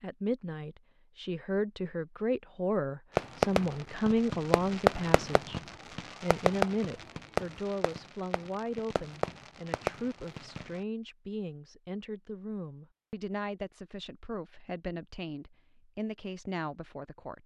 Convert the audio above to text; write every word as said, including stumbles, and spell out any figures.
At midnight she heard to her great horror someone coming along the passage, and in a minute her door was flung wide open, and a troop of strange beings entered the room. We denied that sufficient proof had been obtained in the case now before the court.